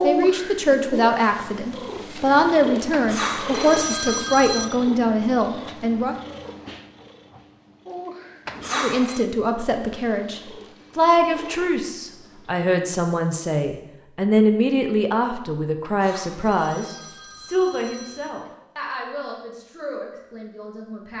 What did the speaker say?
They reached the church without accident, but on their return the horses took fright while going down a hill and rushed every instant to upset the carriage. "Flag of truce!" I heard someone say, and then immediately after, with a cry of surprise, "Silver himself!" "I will if it's true," exclaimed the old gentleman